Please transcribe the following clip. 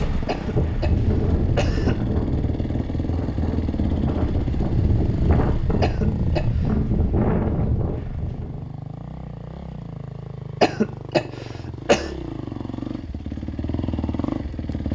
(no speech)